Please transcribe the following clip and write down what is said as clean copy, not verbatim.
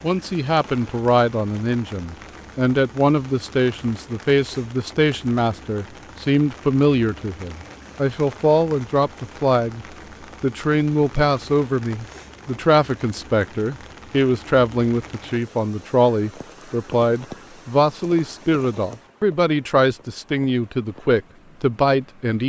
Once he happened to ride on an engine, and at one of the stations the face of the station master seemed familiar to him. I shall fall and drop the flag. The train will pass over me. The traffic inspector, he was traveling with the chief on the trolley, replied, Vasily Spiridov. Everybody tries to sting you to the quick, to bite and eat